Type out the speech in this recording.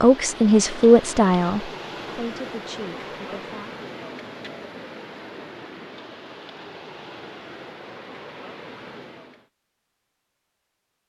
Oakes, in his fluent style, pointed the cheek with a thought.